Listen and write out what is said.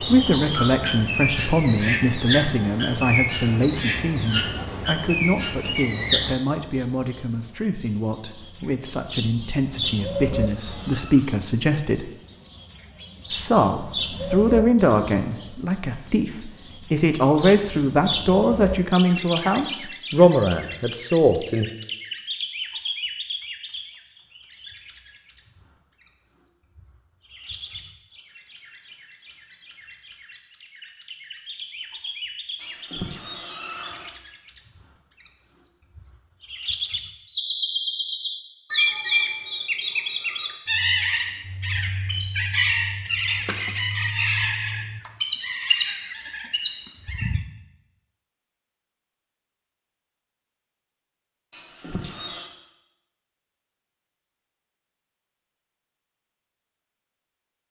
With the recollection fresh upon me of Mr. Lessingham as I had so lately seen him, I could not but feel that there might be a modicum of truth in what, with such an intensity of bitterness, the speaker suggested. "So, through the window again, like a thief. Is it always through that door that you come into a house?" Romerac had sought in...